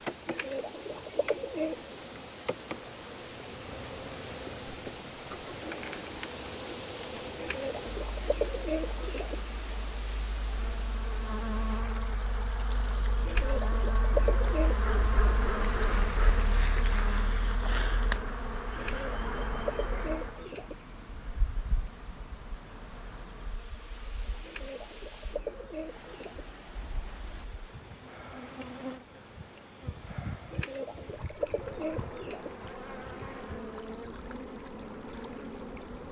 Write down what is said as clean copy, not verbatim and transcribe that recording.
(no speech)